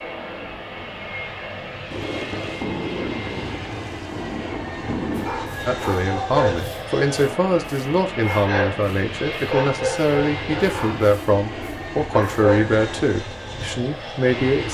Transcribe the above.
Naturally in harmony, for insofar as it is not in harmony with our nature, it will necessarily be different therefrom, or contrary thereto. May be